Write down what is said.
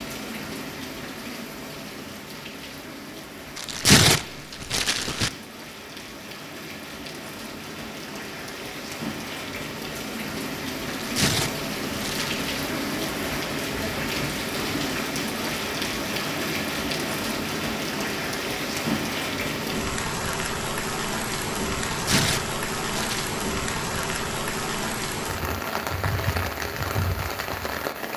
(no speech)